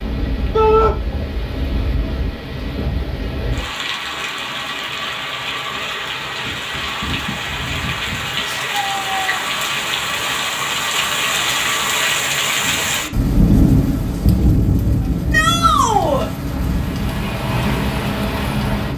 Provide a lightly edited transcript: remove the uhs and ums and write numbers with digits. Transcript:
(no speech)